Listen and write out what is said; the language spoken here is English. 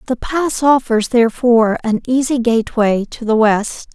The pass offers, therefore, an easy gateway to the west.